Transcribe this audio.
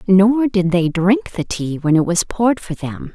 nor did they drink the tea when it was poured for them.